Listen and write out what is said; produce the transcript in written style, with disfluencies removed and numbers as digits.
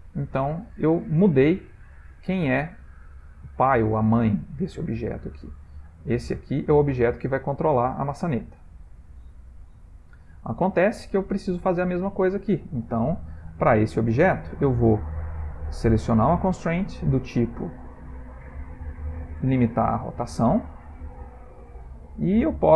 Então eu mudei quem é o pai ou a mãe desse objeto aqui. Esse aqui é o objeto que vai controlar a maçaneta. Acontece que eu preciso fazer a mesma coisa aqui. Então, para esse objeto, eu vou selecionar uma constraint do tipo limitar a rotação. E eu posso